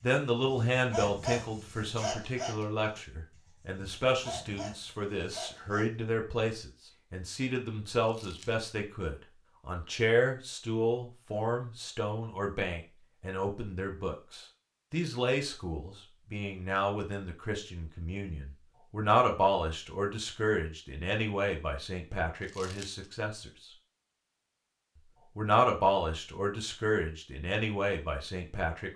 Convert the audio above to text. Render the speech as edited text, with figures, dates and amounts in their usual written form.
Then the little handbell tinkled for some particular lecture, and the special students for this hurried to their places and seated themselves as best they could, on chair, stool, form, stone, or bank, and opened their books. These lay schools, being now within the Christian communion, were not abolished or discouraged in any way by St. Patrick or his successors.